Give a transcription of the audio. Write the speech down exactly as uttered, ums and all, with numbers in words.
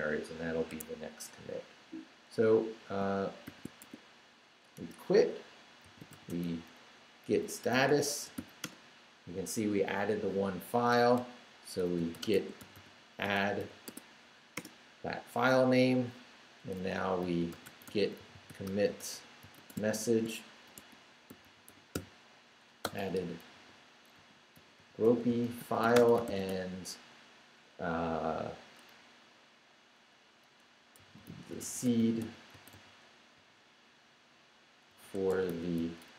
areas, and that'll be the next commit. So uh, we quit, we git status. You can see we added the one file, so we git add that file name, and now we git commit message added Gropy file and uh, the seed for the